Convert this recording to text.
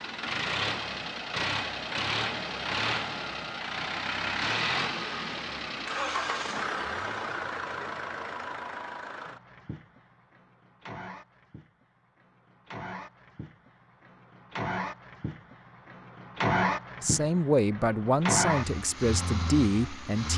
Same way, but one sign to express the D and T.